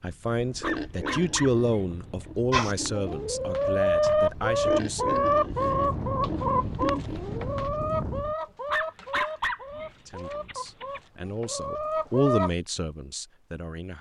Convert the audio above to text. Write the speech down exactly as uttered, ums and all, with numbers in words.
I find that you two alone of all my servants are glad that I should do so. Attendants, and also all the maidservants that are in a